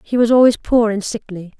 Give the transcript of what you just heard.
He was always poor and sickly.